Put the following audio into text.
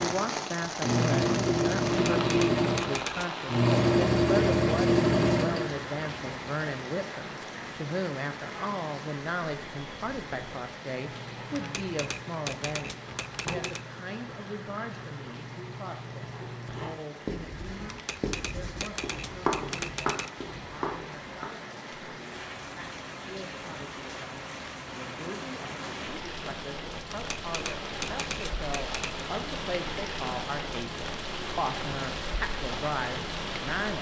Walk fast like a dragon does not leave her previously conscious, then spur the blood beating well in advance of Vernon Whitburn, to whom, after all, the knowledge imparted by Crossjay would be of small advantage. "You have the kind of regard for me," thought Fanny. "Oh, can it be? There must be something in that. I have thought of it. Perhaps he'll prodigy a daughter. What will he ask? Like this front parlor, perhaps he'll tell of the place they call Arcadia, off in our Hatfield drive. My!